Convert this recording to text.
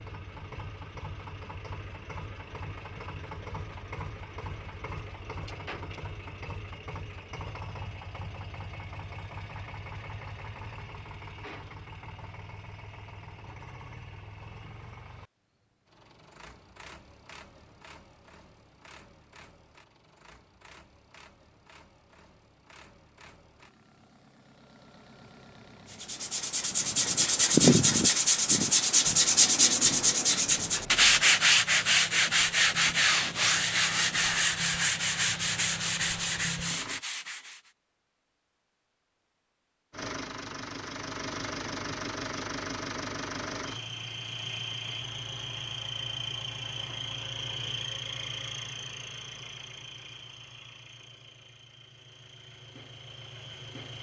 (no speech)